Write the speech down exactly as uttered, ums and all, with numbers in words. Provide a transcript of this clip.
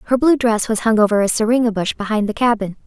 Her blue dress was hung over a syringa bush behind the cabin.